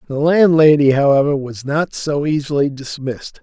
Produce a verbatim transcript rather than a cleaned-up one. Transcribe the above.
The landlady, however, was not so easily dismissed.